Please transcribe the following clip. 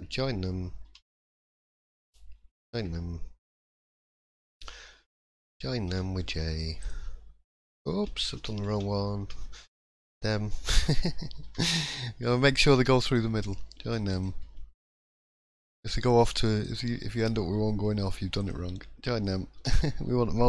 Join them. Join them. Join them with J. Oops, I've done the wrong one. Them. Gotta make sure they go through the middle. Join them. If they go off to, if you end up with one going off, you've done it wrong. Join them. We want